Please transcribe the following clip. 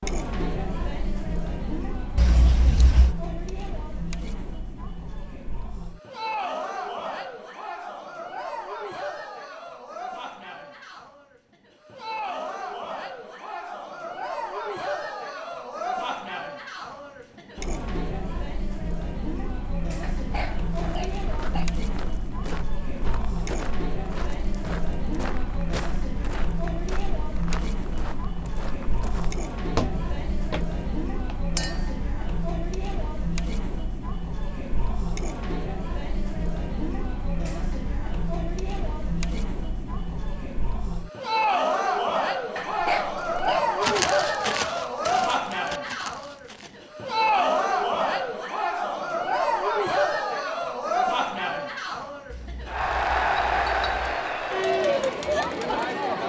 (no speech)